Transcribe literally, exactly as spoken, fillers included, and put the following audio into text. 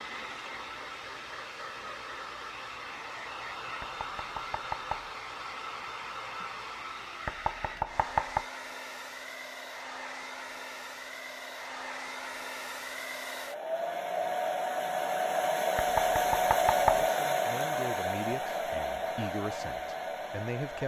Eager assent, and they have kept